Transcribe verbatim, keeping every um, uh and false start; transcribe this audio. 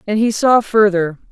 And he saw further,